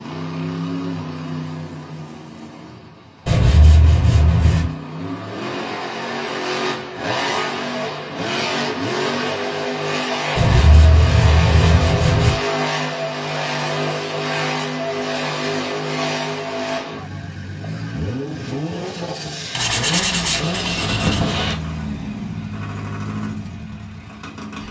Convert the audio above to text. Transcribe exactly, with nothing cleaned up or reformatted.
(no speech)